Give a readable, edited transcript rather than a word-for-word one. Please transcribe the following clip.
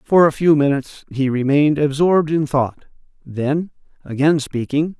For a few minutes he remained absorbed in thought. Then, again speaking,